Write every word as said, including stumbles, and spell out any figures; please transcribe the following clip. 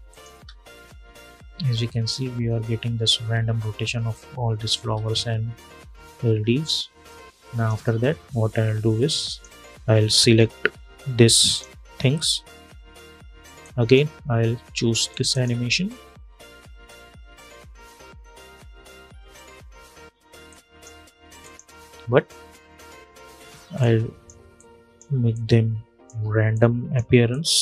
As you can see, we are getting this random rotation of all these flowers and leaves. Now after that, what I'll do is I'll select these things. Again, I'll choose this animation. But I'll make them random appearance.